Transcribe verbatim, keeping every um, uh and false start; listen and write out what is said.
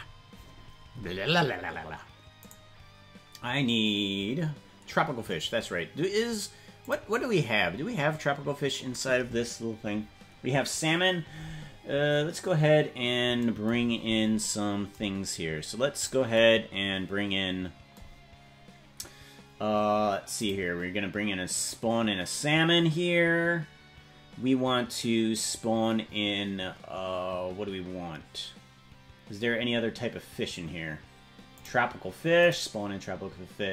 Blah, blah, blah, blah, blah. I need tropical fish. That's right. Do, is what? What do we have? Do we have tropical fish inside of this little thing? We have salmon. Uh, let's go ahead and bring in some things here. So let's go ahead and bring in. Uh, let's see here. We're gonna bring in a spawn in a salmon here. We want to spawn in. Uh, what do we want? Is there any other type of fish in here? Tropical fish. Spawn in tropical fish.